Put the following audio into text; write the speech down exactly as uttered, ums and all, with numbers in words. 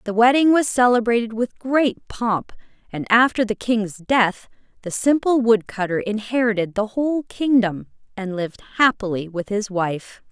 The wedding was celebrated with great pomp, and after the king's death, the simple woodcutter inherited the whole kingdom and lived happily with his wife.